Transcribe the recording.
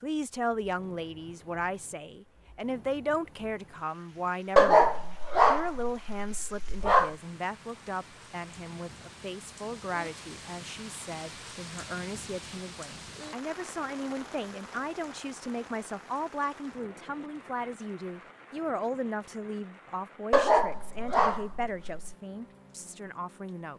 Please tell the young ladies what I say, and if they don't care to come, why, never mind. Here a little hand slipped into his, and Beth looked up at him with a face full of gratitude as she said, in her earnest yet timid way, I never saw anyone faint, and I don't choose to make myself all black and blue, tumbling flat as you do. You are old enough to leave off boyish tricks and to behave better, Josephine. Sister, in offering the note.